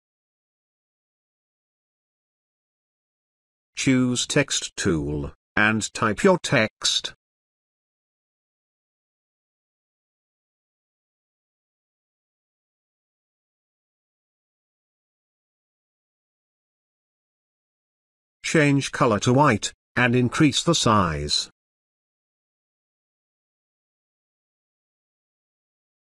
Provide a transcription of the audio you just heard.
Choose Text tool, and type your text. Change color to white, and increase the size.